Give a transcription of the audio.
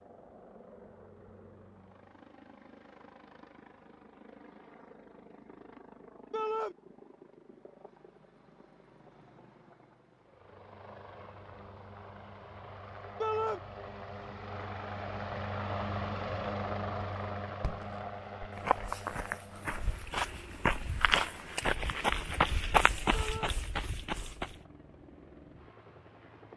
(no speech)